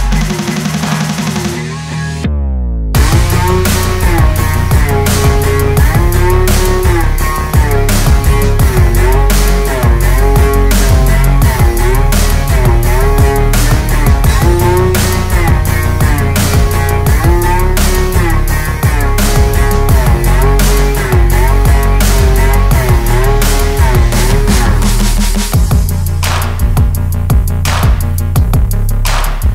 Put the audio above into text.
(no speech)